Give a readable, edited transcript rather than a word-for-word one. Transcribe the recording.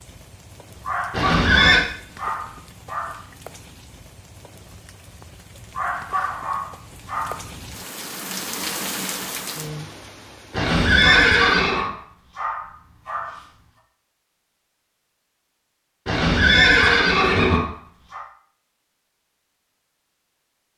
(no speech)